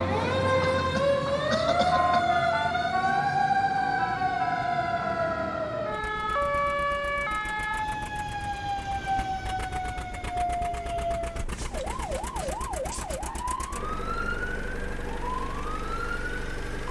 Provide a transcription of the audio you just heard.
(no speech)